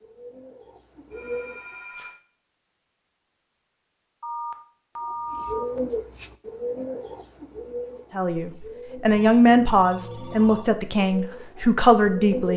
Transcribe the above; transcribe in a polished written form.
tell you." And the young man paused and looked at the king, who colored deeply.